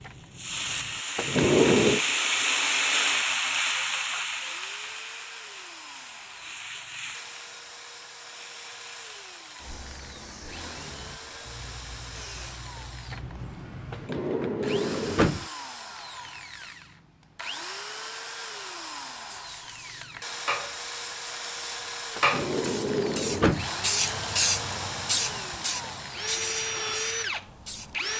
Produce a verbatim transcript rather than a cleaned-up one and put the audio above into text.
(no speech)